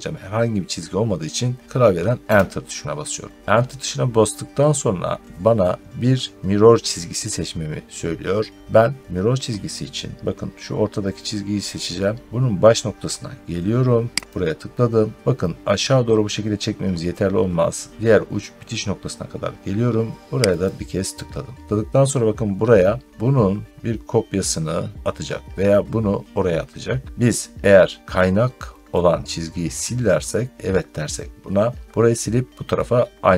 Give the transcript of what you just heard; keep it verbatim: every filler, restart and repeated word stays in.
herhangi bir çizgi olmadığı için klavyeden Enter tuşuna basıyorum. Enter tuşuna bastıktan sonra bana bir mirror çizgisi seçmemi söylüyor. Ben mirror çizgisi için bakın şu ortadaki çizgiyi seçeceğim. Bunun baş noktasına geliyorum. Buraya tıkladım. Bakın aşağı doğru bu şekilde çekmemiz yeterli olmaz. Diğer uç bitiş noktasına kadar geliyorum. Buraya da bir kez tıkladım. Tıkladıktan sonra bakın buraya bunun bir kopyasını atacak veya bunu oraya atacak. Biz eğer kaynak olan çizgiyi sil dersek, evet dersek buna, burayı silip bu tarafa aynı